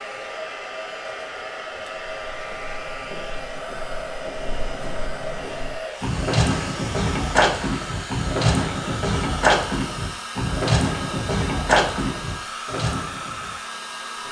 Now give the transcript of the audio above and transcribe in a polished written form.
(no speech)